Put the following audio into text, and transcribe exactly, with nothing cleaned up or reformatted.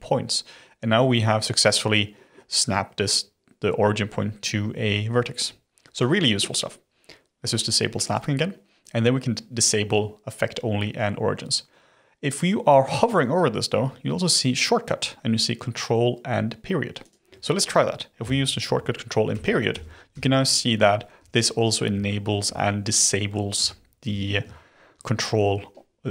points. And now we have successfully snapped this, the origin point to a vertex. So really useful stuff. Let's just disable snapping again. And then we can disable effect only and origins. If you are hovering over this though, you also see shortcut and you see control and period. So let's try that. If we use the shortcut control and period, you can now see that this also enables and disables the control